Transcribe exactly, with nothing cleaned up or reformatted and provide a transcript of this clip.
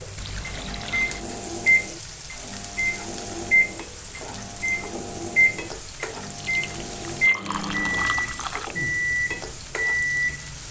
(no speech)